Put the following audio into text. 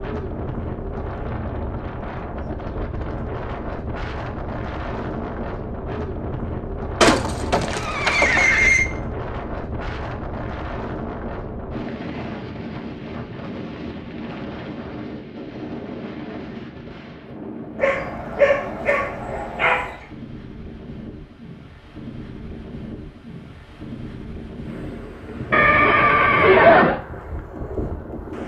(no speech)